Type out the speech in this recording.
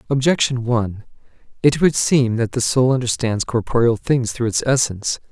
Objection 1. It would seem that the soul understands corporeal things through its essence,